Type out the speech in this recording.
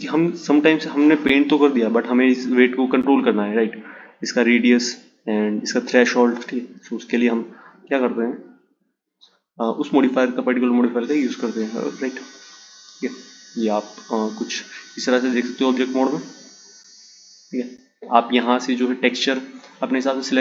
हम समटाइम्स हमने पेंट तो कर दिया बट हमें इस वेट को कंट्रोल करना है, राइट। इसका रेडियस एंड इसका थ्रेशोल्ड, ठीक। तो उसके लिए हम क्या करते हैं, उस मॉडिफायर का, पर्टिकुलर मॉडिफायर का यूज़ करते हैं, राइट। ये आप कुछ इस तरह से देख सकते हो ऑब्जेक्ट मोड में, ठीक है। आप यहाँ से जो है टेक्सचर अपने हिसाब से